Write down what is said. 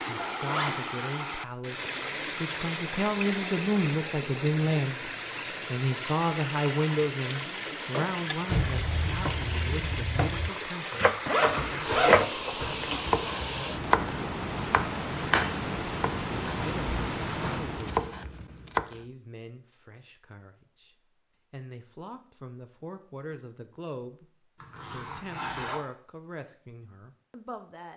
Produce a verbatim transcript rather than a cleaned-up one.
Wow, the Gray Palace, which by the pale rays of the moon looked like a dim lamp. And he saw the high windows and round round the castle in which the beautiful princess sat. The spirit of the castle roof gave men fresh courage, and they flocked from the four quarters of the globe to attempt the work of rescuing her. Above that,